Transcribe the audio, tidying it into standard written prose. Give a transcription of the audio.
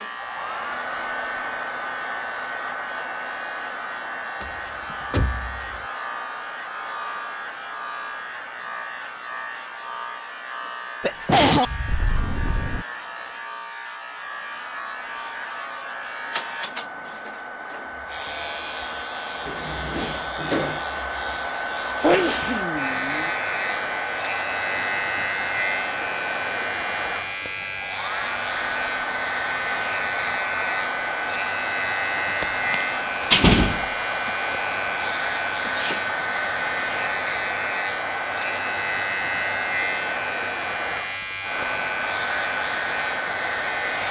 (no speech)